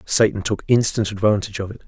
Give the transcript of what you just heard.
Satan took instant advantage of it.